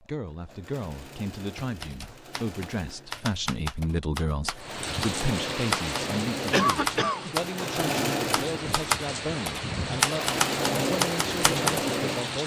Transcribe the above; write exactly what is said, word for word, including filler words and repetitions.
Girl after girl came to the tribune, overdressed, fashion-aping little girls, with pinched faces and leafy shoes, flooding the tribune with veiled and textured bones, and love, and women and children interested by